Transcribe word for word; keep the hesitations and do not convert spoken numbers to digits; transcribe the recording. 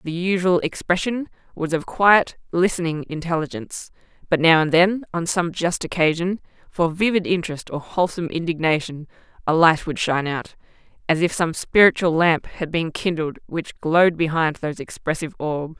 The usual expression was of quiet, listening intelligence, but now and then, on some just occasion, for vivid interest or wholesome indignation, a light would shine out, as if some spiritual lamp had been kindled which glowed behind those expressive orbs.